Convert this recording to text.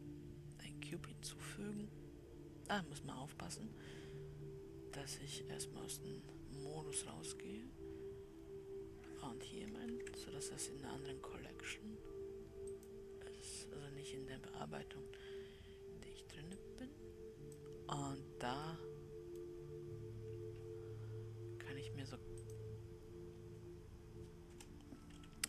Ein Cube hinzufügen. Da muss man aufpassen, dass ich erstmal aus dem Modus rausgehe. Und hier sodass das in einer anderen Collection ist, also nicht in der Bearbeitung, in der ich drin bin. Und da kann ich mir so